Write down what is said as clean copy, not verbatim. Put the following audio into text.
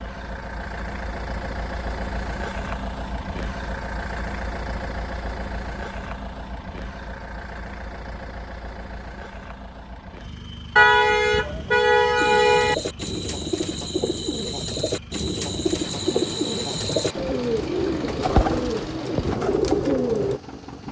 (no speech)